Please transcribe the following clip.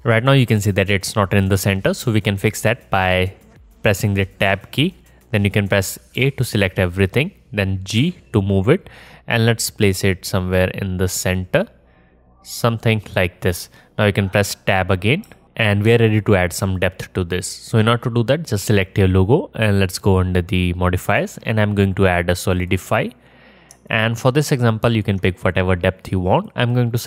Right now you can see that it's not in the center, so we can fix that by pressing the tab key. Then you can press A to select everything, then G to move it, and let's place it somewhere in the center, something like this. Now you can press tab again, and we are ready to add some depth to this. So in order to do that, just select your logo and let's go under the modifiers, and I'm going to add a solidify. And for this example, you can pick whatever depth you want. I'm going to